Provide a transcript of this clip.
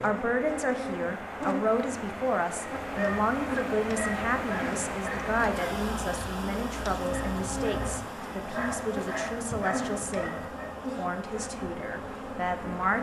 Our burdens are here, our road is before us, and the longing for goodness and happiness is the guide that leads us through many troubles and mistakes to the peace which is a true celestial city, informed his tutor, that the mark